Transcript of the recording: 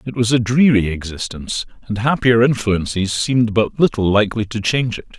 It was a dreary existence, and happier influences seemed but little likely to change it.